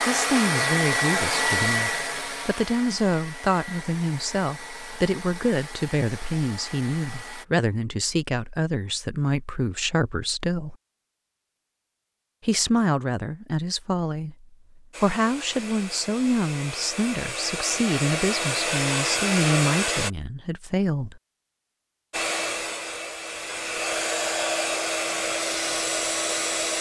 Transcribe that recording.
This thing was very grievous to the knight, but the damoiseau thought within himself that it were good to bear the pains he knew, rather than to seek out others that might prove sharper still. He smiled rather at his folly, for how should one so young and slender succeed in a business wherein so many mighty men had failed?